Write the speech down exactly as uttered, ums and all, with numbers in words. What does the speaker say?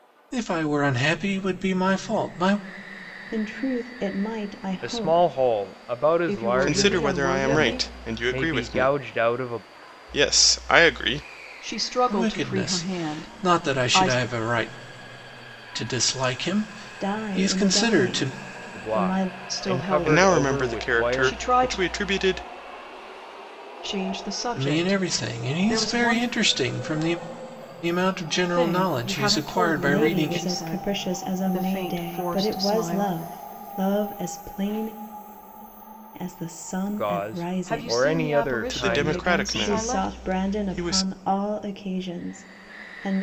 If I were unhappy, it would be my fault. My... In truth, it might, I hope. A small hole, about as large... Consider whether I am right, and you agree with me. Gouged out of a... Yes, I agree. She struggled to free her hand. Not that I should I... have a right to dislike him. Die he is considered to... Why? And now remember the character, which we attributed... Change the subject. Me and everything, and he's very one... interesting from the... The amount of general thing knowledge he's acquired by reading it. As capricious as a May day, but it was smile. love. Love as plain as the sun Gauze. at rising. Or any other to the democratic man. He sought Brandon upon all occasions.